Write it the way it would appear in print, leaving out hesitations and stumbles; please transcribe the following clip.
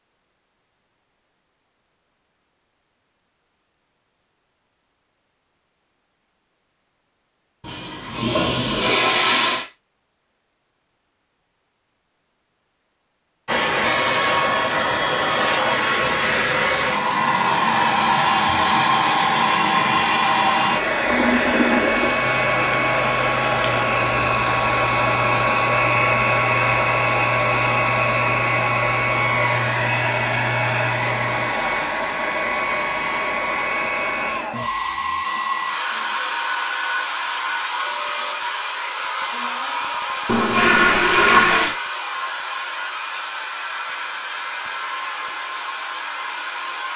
(no speech)